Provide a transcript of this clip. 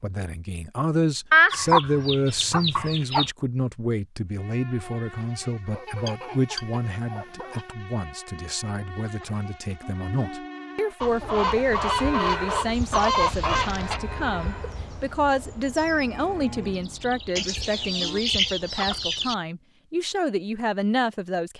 But then again, others said there were some things which could not wait to be laid before a council, but about which one had at once to decide whether to undertake them or not. Therefore forbear to send you these same cycles of the times to come, because, desiring only to be instructed respecting the reason for the paschal time, you show that you have enough of those